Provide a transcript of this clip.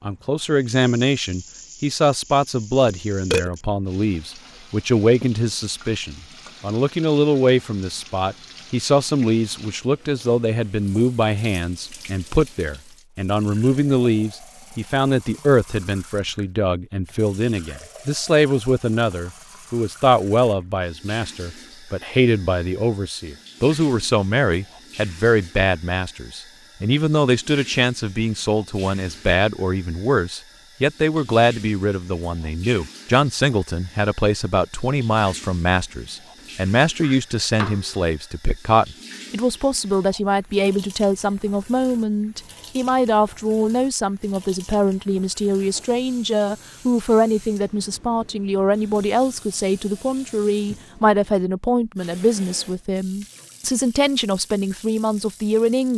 On closer examination, he saw spots of blood here and there upon the leaves, which awakened his suspicion. On looking a little way from this spot, he saw some leaves which looked as though they had been moved by hands and put there, and on removing the leaves, he found that the earth had been freshly dug and filled in again. This slave was with another, who was thought well of by his master, but hated by the overseer. Those who were so merry had very bad masters, and even though they stood a chance of being sold to one as bad or even worse, yet they were glad to be rid of the one they knew. John Singleton had a place about 20 miles from Master's, and Master used to send him slaves to pick cotton. It was possible that he might be able to tell something of moment. He might, after all, know something of this apparently mysterious stranger, who, for anything that Mrs. Partingley or anybody else could say to the contrary, might have had an appointment at business with him. His intention of spending 3 months of the year in England